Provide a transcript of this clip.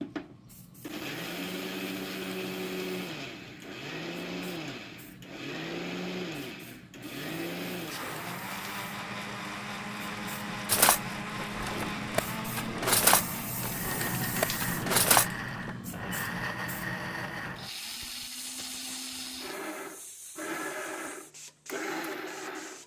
(no speech)